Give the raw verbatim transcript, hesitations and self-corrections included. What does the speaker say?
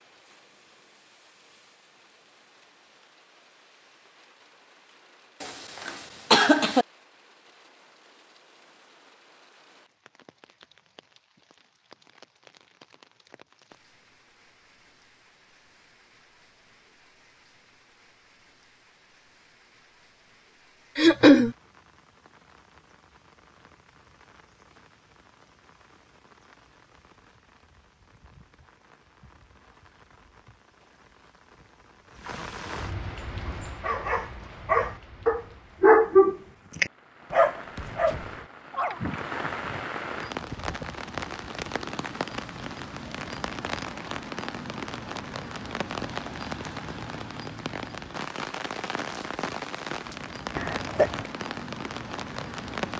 (no speech)